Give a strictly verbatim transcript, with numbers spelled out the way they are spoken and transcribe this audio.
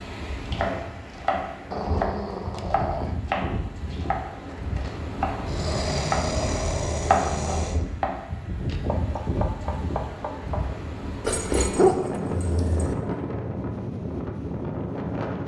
(no speech)